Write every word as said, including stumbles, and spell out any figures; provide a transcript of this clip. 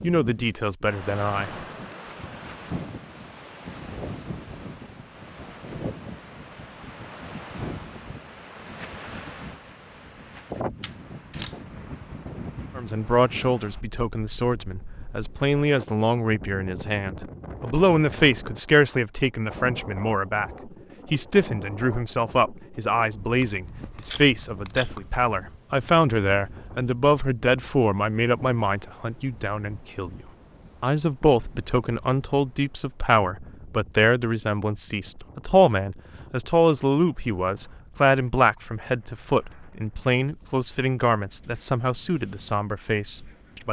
You know the details better than I. Arms and broad shoulders betoken the swordsman, as plainly as the long rapier in his hand. A blow in the face could scarcely have taken the Frenchman more aback. He stiffened and drew himself up, his eyes blazing, his face of a deathly pallor. I found her there, and above her dead form I made up my mind to hunt you down and kill you. Eyes of both betoken untold deeps of power, but there the resemblance ceased. A tall man, as tall as Le Loup he was, clad in black from head to foot, in plain, close-fitting garments that somehow suited the sombre face.